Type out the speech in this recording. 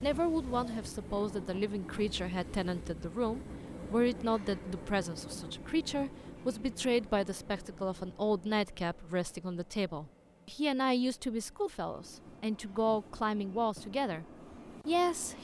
Never would one have supposed that a living creature had tenanted the room, were it not that the presence of such a creature was betrayed by the spectacle of an old nightcap resting on the table. He and I used to be schoolfellows, and to go climbing walls together. Yes,